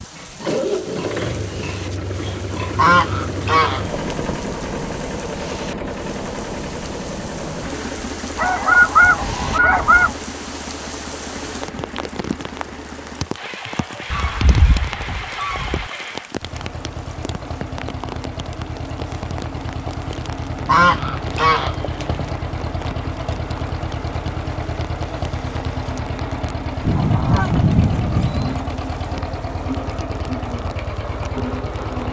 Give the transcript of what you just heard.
(no speech)